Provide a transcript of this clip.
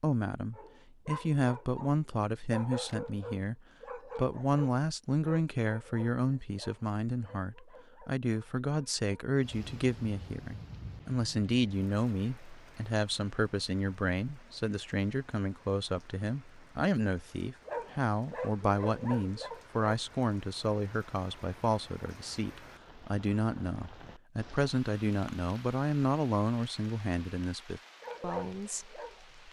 "Oh, madam, if you have but one thought of him who sent me here, but one last lingering care for your own peace of mind and heart, I do, for God's sake, urge you to give me a hearing." "Unless indeed you know me, and have some purpose in your brain," said the stranger, coming close up to him. "I am no thief. How, or by what means, for I scorn to sully her cause by falsehood or deceit, I do not know. At present I do not know, but I am not alone or single-handed in this business."